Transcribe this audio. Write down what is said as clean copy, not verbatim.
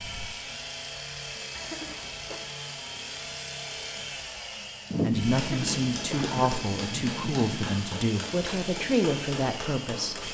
And nothing seemed too awful or too cruel for them to do. Would have a trainer for that purpose.